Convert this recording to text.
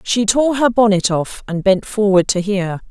She tore her bonnet off and bent forward to hear.